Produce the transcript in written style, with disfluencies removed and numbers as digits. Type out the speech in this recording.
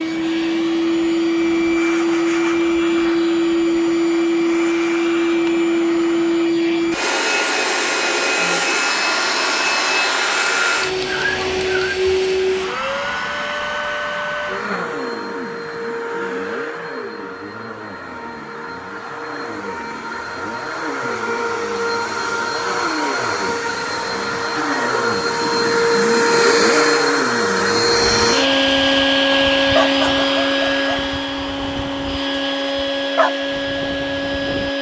(no speech)